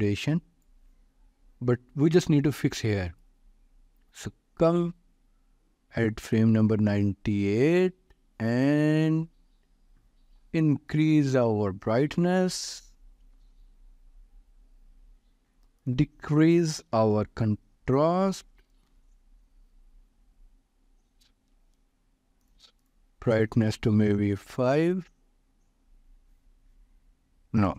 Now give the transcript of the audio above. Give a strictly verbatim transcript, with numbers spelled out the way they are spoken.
duration, but we just need to fix here. So come at frame number ninety-eight and increase our brightness, decrease our contrast, brightness to maybe five. No,